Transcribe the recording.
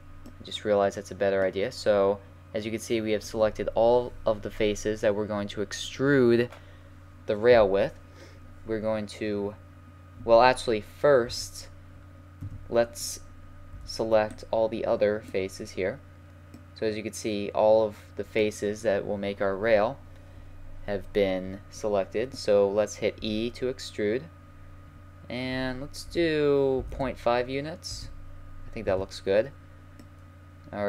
I just realized that's a better idea. So as you can see, we have selected all of the faces that we're going to extrude the rail with. We're going to, well, actually first let's select all the other faces here. So as you can see, all of the faces that will make our rail have been selected. So let's hit E to extrude, and let's do 0.5 units. I think that looks good.